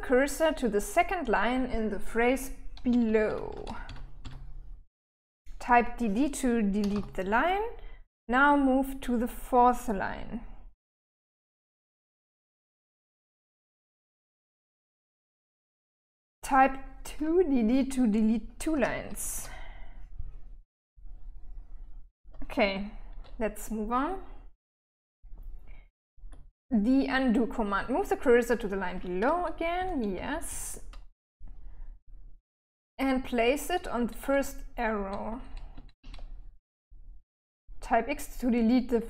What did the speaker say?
cursor to the second line in the phrase below. Type DD to delete the line. Now move to the fourth line. Type 2DD to delete 2 lines. Okay, let's move on. The undo command. Move the cursor to the line below again, yes. And place it on the first arrow. Type X to delete the